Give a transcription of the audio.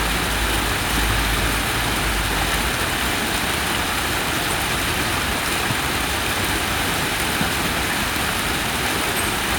(no speech)